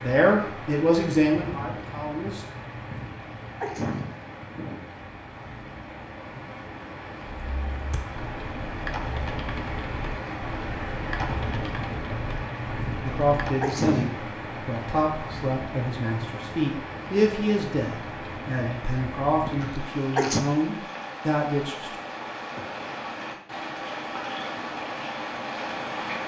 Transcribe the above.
There, it was examined by the colonists. And Croft did the same, while Top slept at his master's feet. "If he is dead," added Pencroft in a peculiar tone, that which